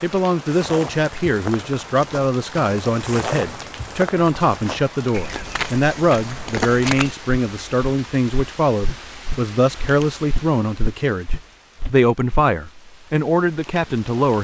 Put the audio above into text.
It belongs to this old chap here who has just dropped out of the skies onto his head. Chuck it on top and shut the door. And that rug, the very mainspring of the startling things which followed, was thus carelessly thrown onto the carriage. They opened fire, and ordered the captain to lower